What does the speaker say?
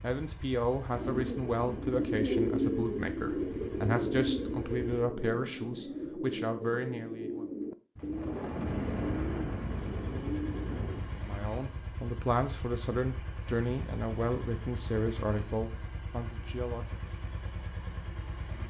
Evans PO has risen well to the occasion as a bootmaker, and has just completed a pair of shoes which are very nearly my own on the plans for the southern journey and a well-written series article on the geological